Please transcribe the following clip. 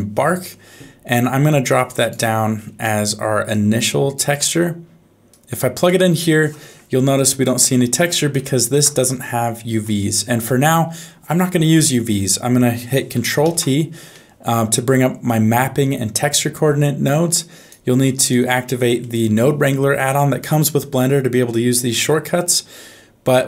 bark, and I'm going to drop that down as our initial texture. If I plug it in here, you'll notice we don't see any texture because this doesn't have UVs. And for now, I'm not going to use UVs. I'm going to hit Control-T to bring up my mapping and texture coordinate nodes. You'll need to activate the Node Wrangler add-on that comes with Blender to be able to use these shortcuts. But